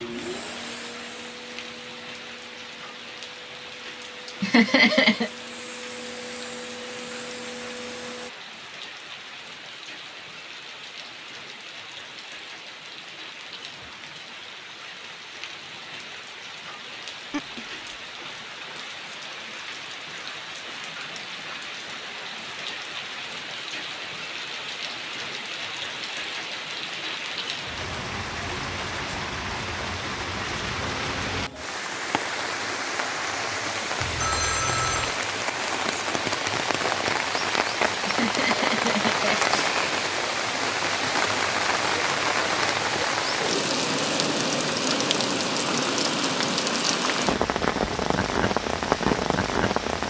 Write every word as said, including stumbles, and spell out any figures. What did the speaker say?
(no speech)